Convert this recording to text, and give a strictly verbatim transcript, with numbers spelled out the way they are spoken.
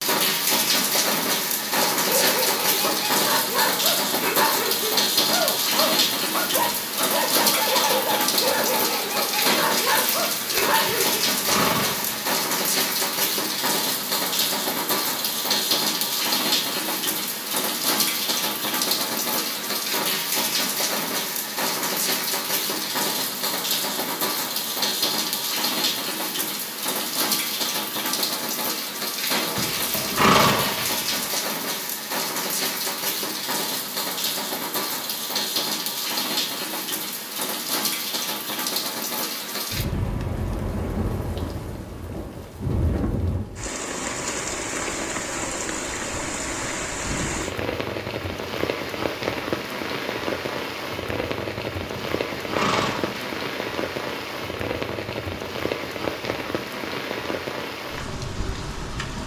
(no speech)